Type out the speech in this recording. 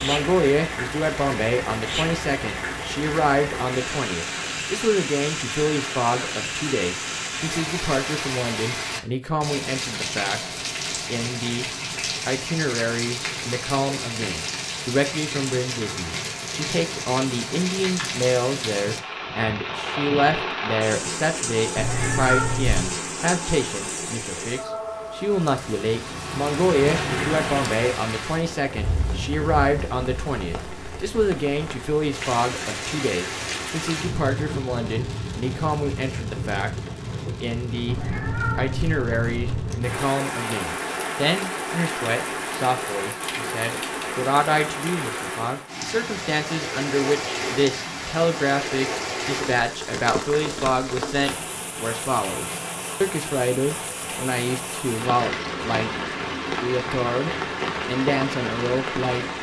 Mongolia was due at Bombay on the 22nd. She arrived on the 20th. This was a game to Phileas Fogg of 2 days. Since his departure from London, and he calmly entered the fact in the itinerary in the column of game, directly from Brindisi. She takes on the Indian mails there, and she left there Saturday at 5 p.m. Have patience, Mr. Fix. She will not be late. Mongolia was due at Bombay on the 22nd. She arrived on the 20th. This was a gain to Phileas Fogg of 2 days. Since his departure from London, and he calmly entered the fact in the itinerary in the column of game. Then, in her sweat, softly, she said, "What ought I to do, Mr. Fogg?" The circumstances under which this telegraphic dispatch about Phileas Fogg was sent were as follows. Circus rider, when I used to vault like leopard and dance on a rope like